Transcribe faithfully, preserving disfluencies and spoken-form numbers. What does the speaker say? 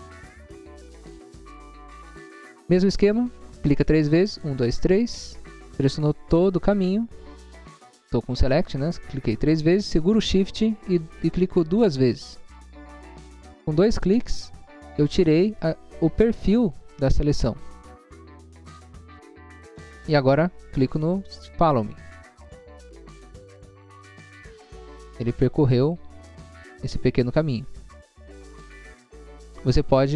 Mesmo esquema, clica três vezes, um, dois, três, selecionou todo o caminho, estou com o Select, né? Cliquei três vezes, seguro o Shift e, e clico duas vezes. Com dois cliques, eu tirei a, o perfil da seleção. E agora clico no Follow Me. Ele percorreu esse pequeno caminho. Você pode